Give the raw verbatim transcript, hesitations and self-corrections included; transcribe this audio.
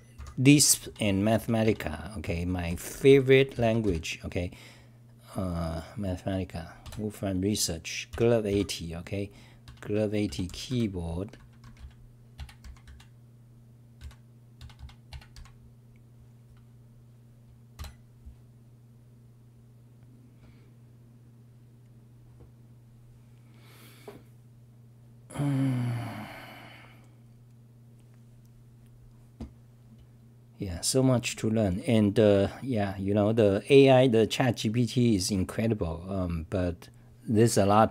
This and Mathematica, okay, my favorite language, okay, uh, Mathematica, Wolfram Research, Glove eighty, okay, Glove eighty keyboard. Yeah, so much to learn, and uh, yeah, you know, the A I, the Chat G P T is incredible, um, but there's a lot